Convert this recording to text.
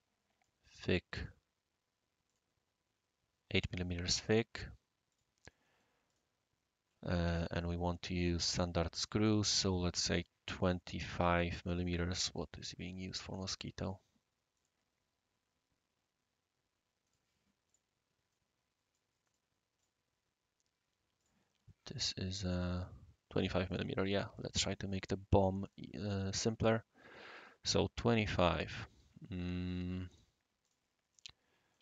thick, 8 millimeters thick. And we want to use standard screws, so let's say 25 millimeters. What is being used for Mosquito? This is a 25 millimeter. Yeah, let's try to make the bomb simpler. So 25.